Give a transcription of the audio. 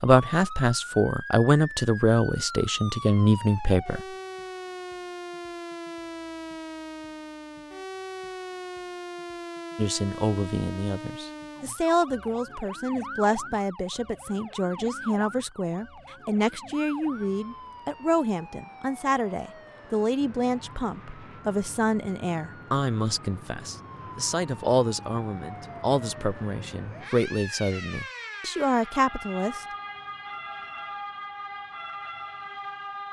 About 4:30, I went up to the railway station to get an evening paper. Anderson, Ogilvy, and the others. The sale of the girl's person is blessed by a bishop at St. George's, Hanover Square, and next year you read, at Roehampton, on Saturday, the Lady Blanche Pump, of a son and heir. I must confess, the sight of all this armament, all this preparation, greatly excited me. You are a capitalist,